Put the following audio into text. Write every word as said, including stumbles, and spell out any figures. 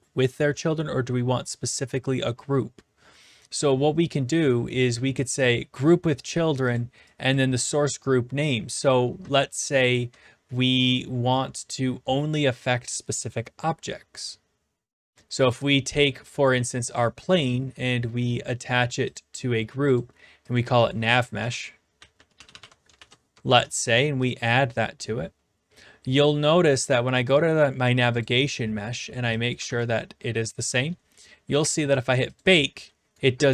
with their children, or do we want specifically a group? So what we can do is we could say group with children and then the source group name. So let's say we want to only affect specific objects. So if we take, for instance, our plane and we attach it to a group and we call it navmesh, let's say, and we add that to it, you'll notice that when I go to the, my navigation mesh and I make sure that it is the same, you'll see that if I hit bake, it does